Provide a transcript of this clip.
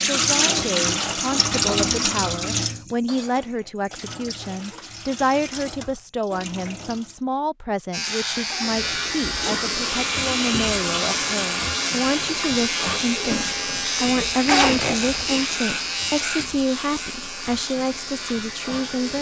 Sir John Gage, Constable of the Tower, when he led her to execution, desired her to bestow on him some small present which he might keep as a perpetual memorial of her. "I want you to live and think. I want everyone to live and think. She likes to see you happy, as she likes to see the trees and birds.